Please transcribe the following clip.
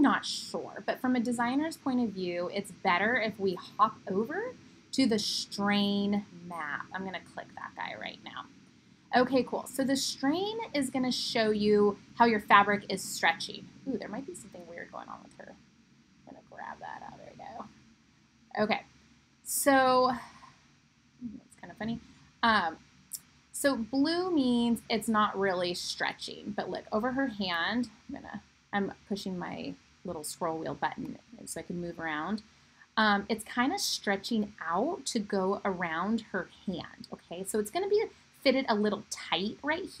not sure, but from a designer's point of view, it's better if we hop over to the strain map. I'm going to click that guy right now. Okay, cool. So the strain is going to show you how your fabric is stretching. Ooh, there might be something weird going on with her. I'm going to grab that out. There we go. Okay, so that's kind of funny. So blue means it's not really stretching, but look, over her hand, I'm pushing my little scroll wheel button so I can move around. It's kind of stretching out to go around her hand, okay? So it's going to be fitted a little tight right